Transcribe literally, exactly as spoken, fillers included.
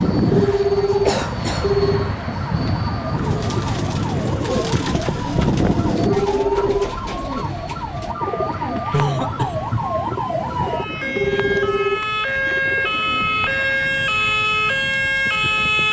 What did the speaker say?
(no speech)